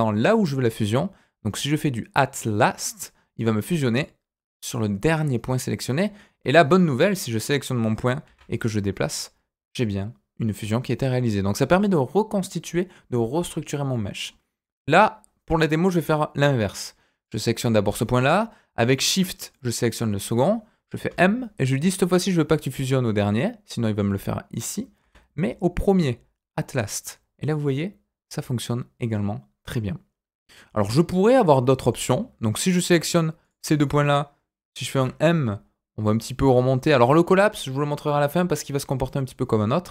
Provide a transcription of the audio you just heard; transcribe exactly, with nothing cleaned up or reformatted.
là où je veux la fusion. Donc si je fais du at last, il va me fusionner sur le dernier point sélectionné. Et la bonne nouvelle, si je sélectionne mon point et que je déplace, j'ai bien une fusion qui a été réalisée. Donc ça permet de reconstituer, de restructurer mon mesh. Là, pour la démo, je vais faire l'inverse. Je sélectionne d'abord ce point-là. Avec Shift, je sélectionne le second. Je fais M et je lui dis cette fois-ci, je ne veux pas que tu fusionnes au dernier. Sinon, il va me le faire ici. Mais au premier, at last. Et là, vous voyez, ça fonctionne également très bien. Alors, je pourrais avoir d'autres options. Donc, si je sélectionne ces deux points-là, si je fais un M, on va un petit peu remonter. Alors, le collapse, je vous le montrerai à la fin parce qu'il va se comporter un petit peu comme un autre.